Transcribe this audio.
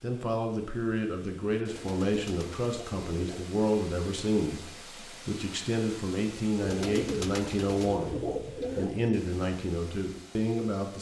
Then followed the period of the greatest formation of trust companies the world had ever seen, which extended from 1898 to 1901 and ended in 1902. Being about the